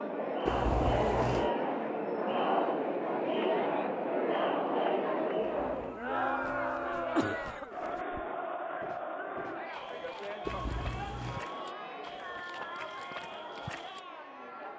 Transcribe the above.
(no speech)